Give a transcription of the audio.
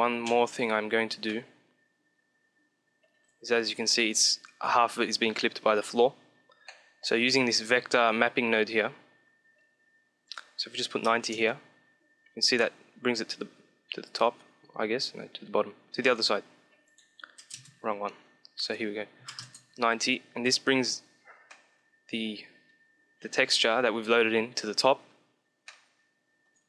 One more thing I'm going to do is, as you can see, it's half of it is being clipped by the floor. So using this vector mapping node here, so if we just put 90 here, you can see that brings it to the top, I guess, no, to the bottom, to the other side. Wrong one. So here we go, 90, and this brings the texture that we've loaded in to the top.